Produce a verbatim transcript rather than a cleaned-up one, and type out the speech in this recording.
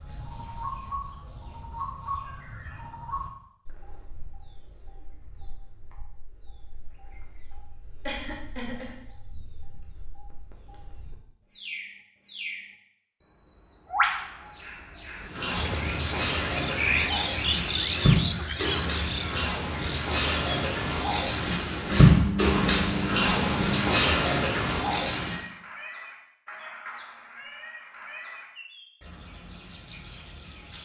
(no speech)